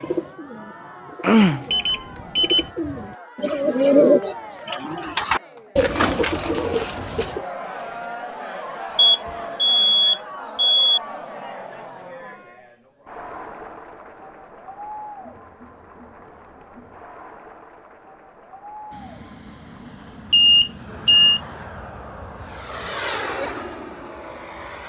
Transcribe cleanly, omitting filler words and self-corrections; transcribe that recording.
(no speech)